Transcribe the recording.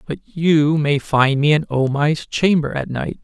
but you may find me in Omai's chamber at night.